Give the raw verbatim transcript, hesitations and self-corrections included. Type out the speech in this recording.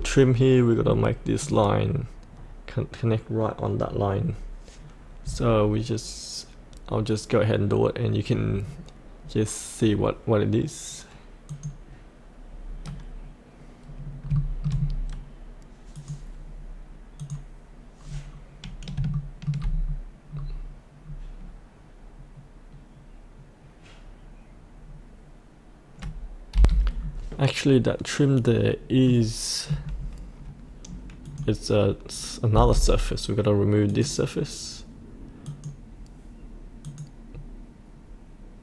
trim here, we're gonna make this line con connect right on that line. So we just, I'll just go ahead and do it, and you can just see what what it is. Actually, that trim there is, it's, a, it's another surface. We're gonna remove this surface.